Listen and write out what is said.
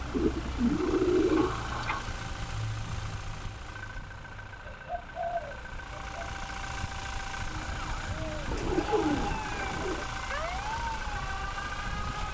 (no speech)